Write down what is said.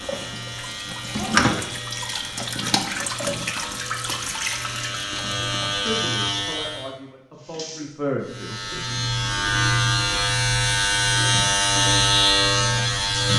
Referred to.